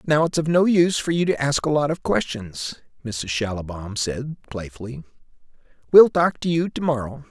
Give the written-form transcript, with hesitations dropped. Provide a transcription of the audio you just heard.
Now, it's of no use for you to ask a lot of questions, Mrs. Schallibaum said playfully. We'll talk to you tomorrow.